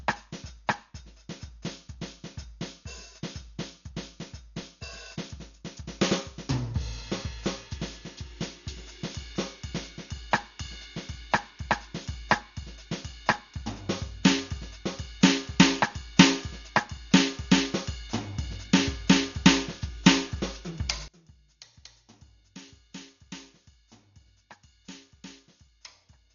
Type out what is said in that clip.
(no speech)